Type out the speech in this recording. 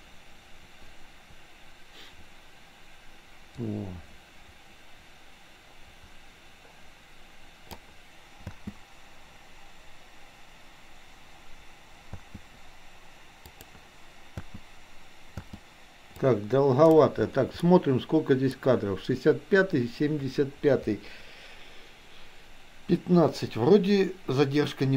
Так, долговато. Так, смотрим, сколько здесь кадров. 65-й, 75-й, 15. Вроде задержка не